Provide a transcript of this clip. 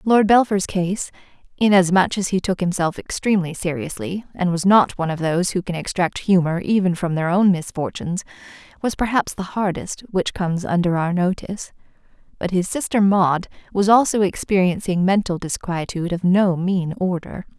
Lord Belpher's case, inasmuch as he took himself extremely seriously, and was not one of those who can extract humour even from their own misfortunes, was perhaps the hardest which comes under our notice. But his sister Maud was also experiencing mental disquietude of no mean order.